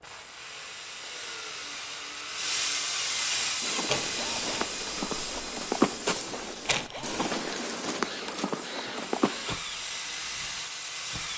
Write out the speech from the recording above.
(no speech)